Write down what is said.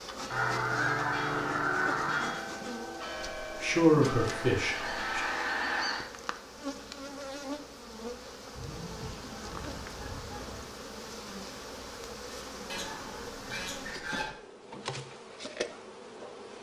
Sure of her fish.